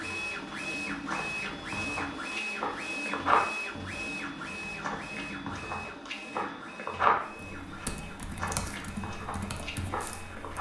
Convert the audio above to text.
(no speech)